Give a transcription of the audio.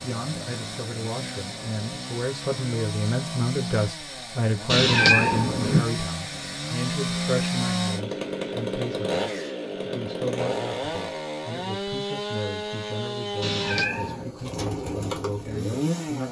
Beyond, I discovered a washroom, and, aware suddenly of the immense amount of dust I had acquired in the bargain from Tarrytown, I entered the fresh in my home, and faced with it. It was still more comfortable, and it was Princess Mary who generally bore the best most frequent days of unbroken, not